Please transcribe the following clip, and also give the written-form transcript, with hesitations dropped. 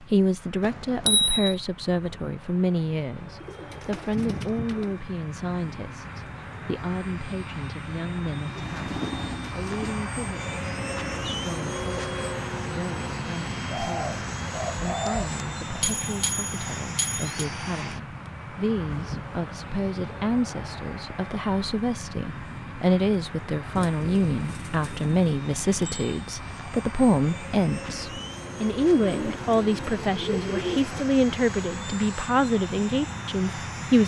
He was the director of the Paris Observatory for many years, the friend of all European scientists, the ardent patron of young men of talent, a leading physicist, strong poet, and finally the perpetual secretary of the Academy. These are the supposed ancestors of the House of Este, and it is with their final union, after many vicissitudes, that the poem ends. In England, all these professions were hastily interpreted to be positive engagements. He was